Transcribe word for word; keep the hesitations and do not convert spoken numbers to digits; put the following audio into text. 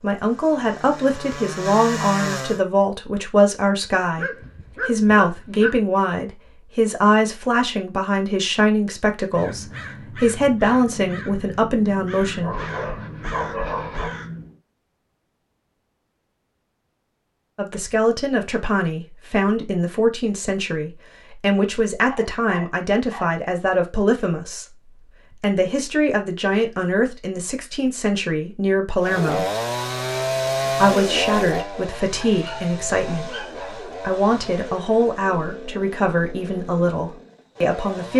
My uncle had uplifted his long arm to the vault which was our sky, his mouth gaping wide, his eyes flashing behind his shining spectacles, his head balancing with an up-and-down motion. Of the skeleton of Trapani, found in the fourteenth century, and which was at the time identified as that of Polyphemus, and the history of the giant unearthed in the sixteenth century near Palermo. I was shattered with fatigue and excitement. I wanted a whole hour to recover even a little. Upon the